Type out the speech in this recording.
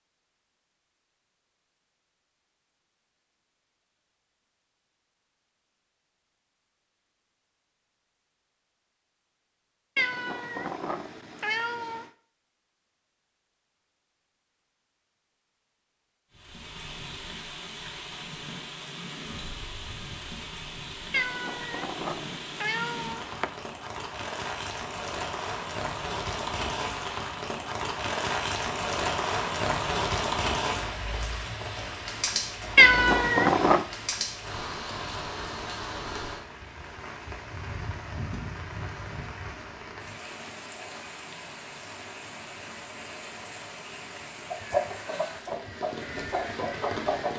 (no speech)